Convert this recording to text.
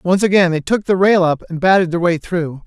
Once again, they took the rail up and battered their way through.